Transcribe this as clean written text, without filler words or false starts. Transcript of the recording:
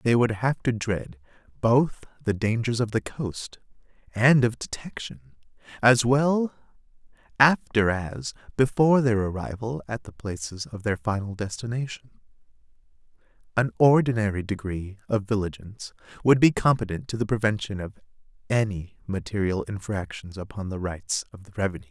they would have to dread both the dangers of the coast and of detection, as well after as before their arrival at the places of their final destination. An ordinary degree of vigilance would be competent to the prevention of any material infractions upon the rights of the revenue.